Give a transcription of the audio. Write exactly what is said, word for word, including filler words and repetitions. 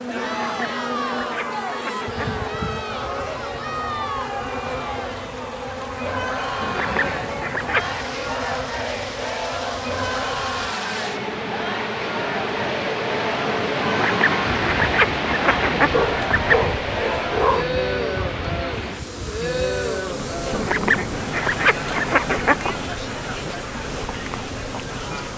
(no speech)